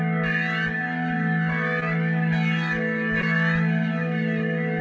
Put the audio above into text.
(no speech)